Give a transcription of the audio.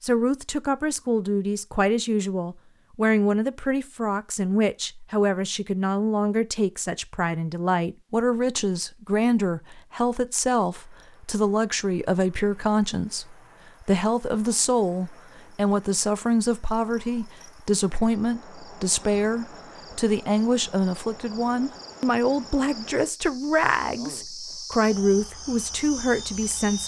So Ruth took up her school duties quite as usual, wearing one of the pretty frocks in which, however, she could no longer take such pride and delight. What are riches, grandeur, health itself, to the luxury of a pure conscience, the health of the soul, and what the sufferings of poverty, disappointment, despair, to the anguish of an afflicted one? My old black dress to rags, cried Ruth, who was too hurt to be sensible.